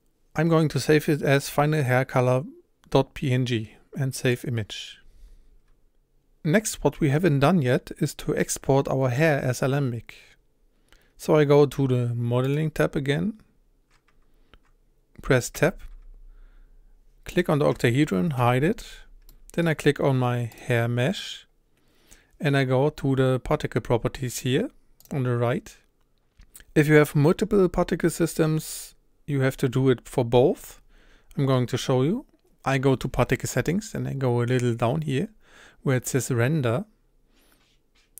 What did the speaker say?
I'm going to save it as finalhaircolor.png and save image. Next, what we haven't done yet is to export our hair as Alembic. So I go to the Modeling tab again, press Tab, click on the octahedron, hide it, then I click on my hair mesh and I go to the particle properties here on the right. If you have multiple particle systems, you have to do it for both. I'm going to show you. I go to particle settings and I go a little down here where it says render.